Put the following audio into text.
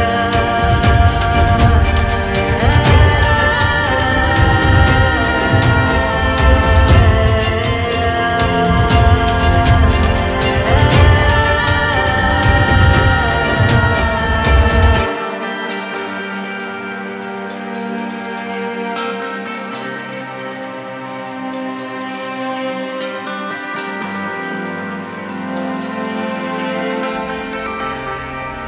(no speech)